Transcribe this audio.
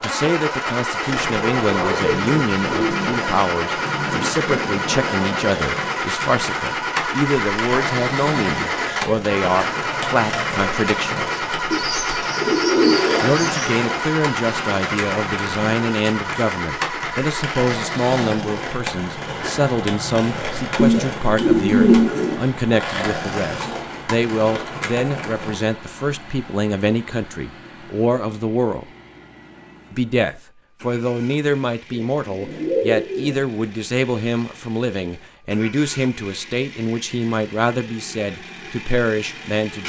To say that the Constitution of England was a union of three powers reciprocally checking each other is farcical. Either the words have no meaning, or they are flat contradictions. In order to gain a clear and just idea of the design and end of government, let us suppose a small number of persons settled in some sequestered part of the earth, unconnected with the rest. They will then represent the first peopling of any country, or of the world. Be death, for though neither might be mortal, yet either would disable him from living, and reduce him to a state in which he might rather be said to perish than to